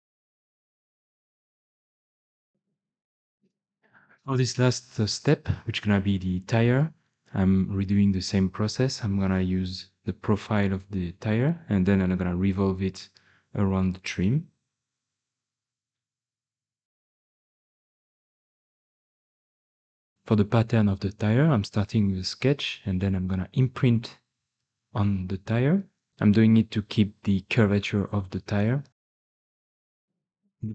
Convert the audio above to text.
For this last step, which gonna be the tire, I'm redoing the same process. I'm gonna use the profile of the tire, and then I'm gonna revolve it around the trim. For the pattern of the tire, I'm starting with a sketch, and then I'm gonna imprint on the tire. I'm doing it to keep the curvature of the tire.